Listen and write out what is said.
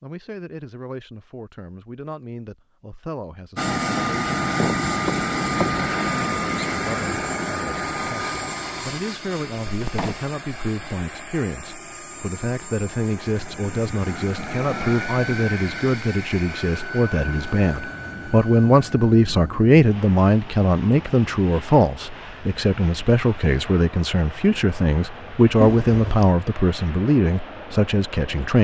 When we say that it is a relation of 4 terms, we do not mean that Othello has a but it is fairly obvious that they cannot be proved by experience, for the fact that a thing exists or does not exist cannot prove either that it is good that it should exist or that it is bad. But when once the beliefs are created, the mind cannot make them true or false, except in a special case where they concern future things which are within the power of the person believing, such as catching trains.